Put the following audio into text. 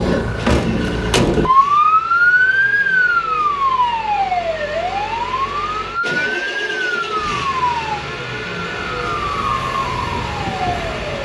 (no speech)